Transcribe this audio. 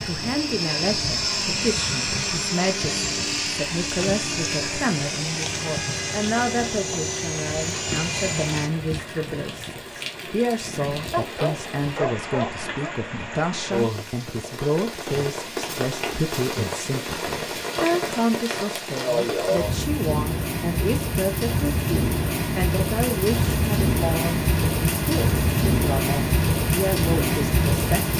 To hand in a letter petition to His Majesty, said Nicholas with a tremor in his voice. Another petitioner, answered the man with the bracelet. Pierre saw that Prince Andrew was going to speak of Natasha, and his broad face expressed pity and sympathy. The Countess was told that she won and is perfectly free, and that I wish her all to be good. Pierre wrote his prospect